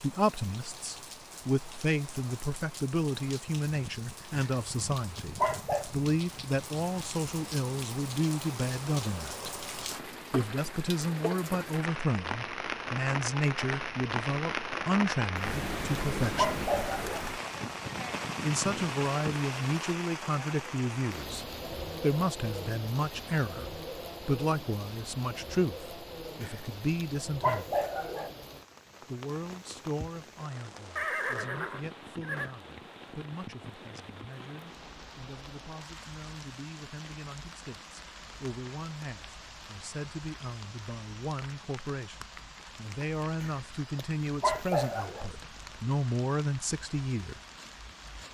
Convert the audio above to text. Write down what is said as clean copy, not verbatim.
The optimists, with faith in the perfectibility of human nature and of society, believed that all social ills were due to bad government. If despotism were but overthrown, man's nature would develop untrammeled to perfection. In such a variety of mutually contradictory views, there must have been much error, but likewise much truth, if it could be disentangled. The world's store of iron ore is not yet fully known, but much of it has been measured, and of the deposits known to be within the United States, over 1/2 are said to be owned by one corporation, and they are enough to continue its present output no more than 60 years.